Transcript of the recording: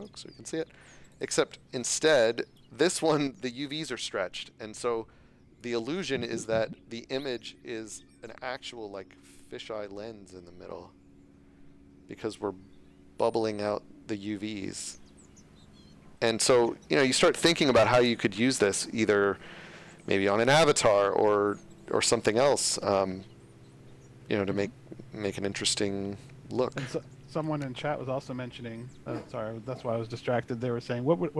so you can see it. Except instead, this one, the UVs are stretched, and so the illusion is that the image is an actual like fisheye lens in the middle, because we're bubbling out the UVs. And so, you know, you start thinking about how you could use this, either maybe on an avatar or something else, you know, to make an interesting look. And so, someone in chat was also mentioning, sorry, that's why I was distracted. They were saying, what